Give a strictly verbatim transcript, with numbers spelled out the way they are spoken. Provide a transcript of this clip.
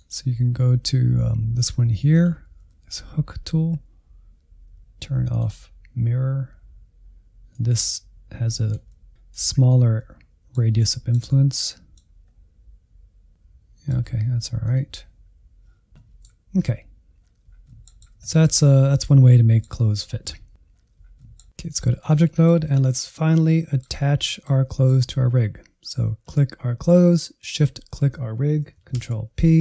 So you can go to um, this one here, this hook tool, turn off mirror. This has a smaller radius of influence. Yeah, okay, that's all right. Okay, so that's uh, that's one way to make clothes fit. Okay, let's go to object mode and let's finally attach our clothes to our rig. So click our clothes, shift click our rig, control P.